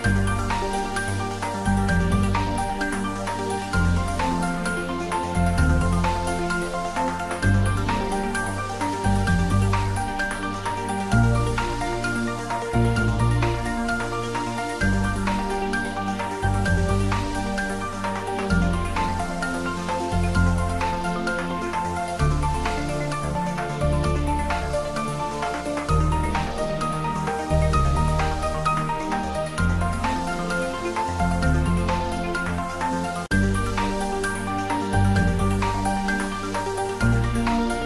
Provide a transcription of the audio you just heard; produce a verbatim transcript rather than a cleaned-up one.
(no speech)